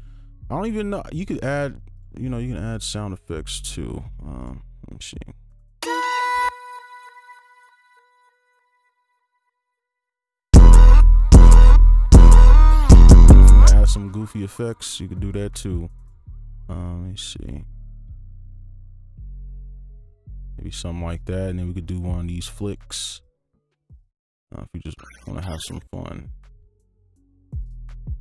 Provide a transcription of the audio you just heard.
I don't even know. You could add, you know, you can add sound effects too. Let me see. Add some goofy effects. You could do that too. Let me see. Maybe something like that, and then we could do one of these flicks. If you just want to have some fun.